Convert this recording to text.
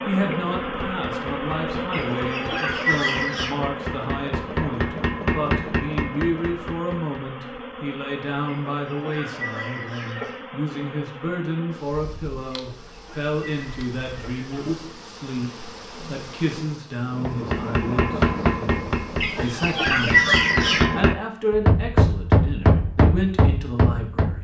We had not passed on life's highway a stone that marks the highest point, but, being weary for a moment, he lay down by the wayside and, using his burden for a pillow, fell into that dreamless sleep that kisses down his eyelids. We sat down again, and after an excellent dinner we went into the library.